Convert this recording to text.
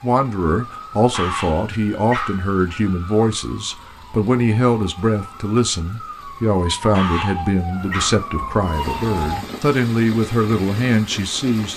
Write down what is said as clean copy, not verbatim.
Wanderer also thought he often heard human voices, but when he held his breath to listen, he always found it had been the deceptive cry of a bird. Suddenly, with her little hand, she seized